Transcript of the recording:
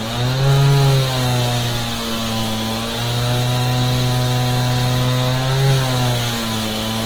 (no speech)